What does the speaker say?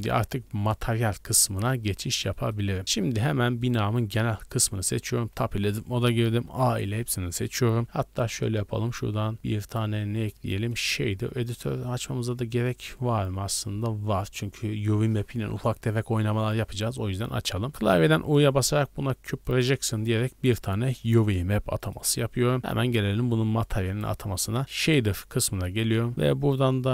Artık materyal kısmına geçiş yapabilirim. Şimdi hemen binamın genel kısmını seçiyorum. Tab ile moda girdim. A ile hepsini seçiyorum. Hatta şöyle yapalım. Şuradan bir tane ne ekleyelim? Shader editör açmamıza da gerek var mı? Aslında var. Çünkü UV map ile ufak tefek oynamalar yapacağız. O yüzden açalım. Klavyeden U'ya basarak buna Cube Projection diyerek bir tane UV map ataması yapıyorum. Hemen gelelim bunun materyalinin atamasına. Shader kısmına geliyorum ve buradan da